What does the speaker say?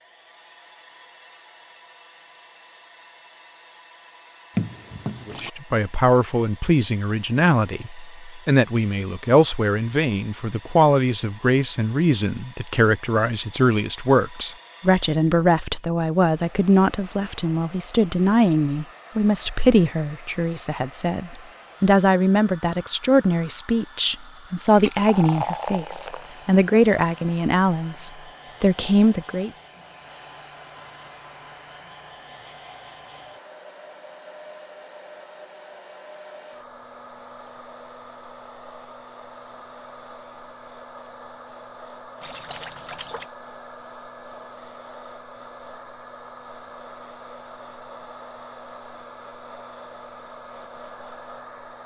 by a powerful and pleasing originality, and that we may look elsewhere in vain for the qualities of grace and reason that characterize its earliest works. Wretched and bereft though I was, I could not have left him while he stood denying me. We must pity her, Teresa had said, and as I remembered that extraordinary speech, and saw the agony in her face, and the greater agony in Alan's, there came the great...